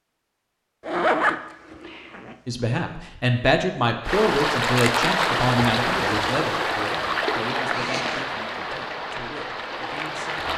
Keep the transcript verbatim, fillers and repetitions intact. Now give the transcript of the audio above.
his behalf, and badgered my poor wits until they chanced upon the idea which led